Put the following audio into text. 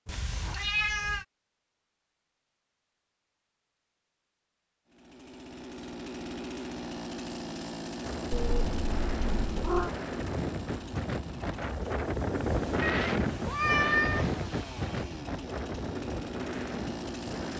(no speech)